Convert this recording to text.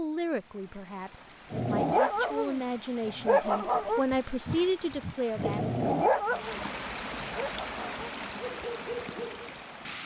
lyrically perhaps, my actual imagination of him when I proceeded to declare that